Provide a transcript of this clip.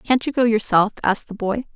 "Can't you go yourself?" asked the boy.